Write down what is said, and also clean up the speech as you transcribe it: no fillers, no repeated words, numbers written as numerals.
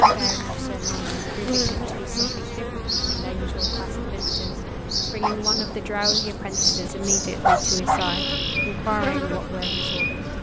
also proving him to be something different from their usual class of visitors, bringing one of the drowsy apprentices immediately to his side, inquiring what were his orders.